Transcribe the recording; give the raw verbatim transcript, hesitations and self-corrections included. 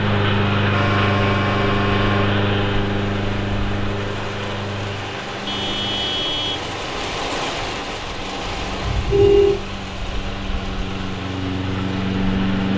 (no speech)